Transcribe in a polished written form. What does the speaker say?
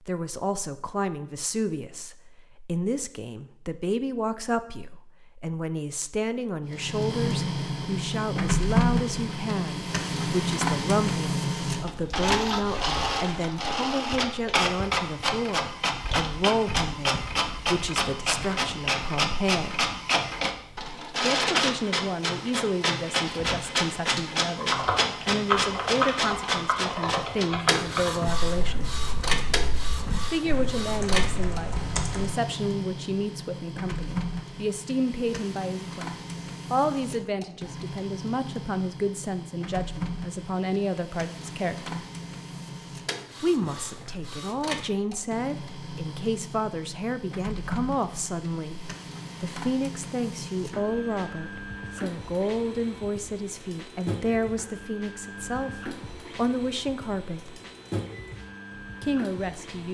There was also climbing Vesuvius. In this game, the baby walks up you, and when he is standing on your shoulders, you shout as loud as you can, which is the rumbling of the burning mountain, and then tumble him gently onto the floor and roll him there, which is the destruction of Pompeii. The expectation of one will easily lead us into a just conception of the other, and it is of greater consequence to attend to things than to verbal appellations. The figure which a man makes in life, the reception which he meets with in company, the esteem paid him by his acquaintance, all these advantages depend as much upon his good sense and judgment as upon any other part of his character. We mustn't take it all, Jane said, in case Father's hair began to come off suddenly. The phoenix thanks you, O Robert, said a golden voice at his feet, and there was the phoenix itself, on the wishing carpet. King or rest,